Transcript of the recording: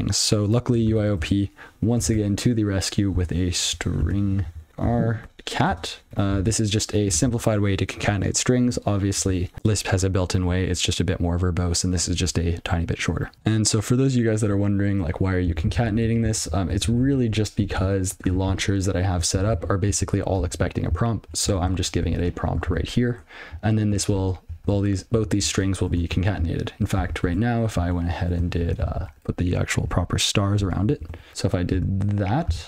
So luckily UIOP once again to the rescue with a string R cat. This is just a simplified way to concatenate strings. Obviously Lisp has a built-in way, it's just a bit more verbose, and this is just a tiny bit shorter. And so for those of you guys that are wondering, like, why are you concatenating this, it's really just because the launchers that I have set up are basically all expecting a prompt, so I'm just giving it a prompt right here, and then this will, both these strings will be concatenated. In fact, right now, if I went ahead and did put the actual proper stars around it, so if I did that,